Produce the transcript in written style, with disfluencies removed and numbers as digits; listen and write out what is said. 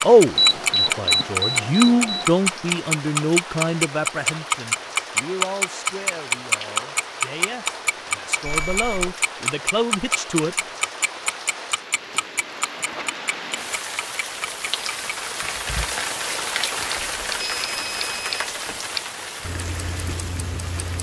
"Oh," replied George, "you don't be under no kind of apprehension. We're all square, we are. J.S. and a store below, with a clove hitched to it."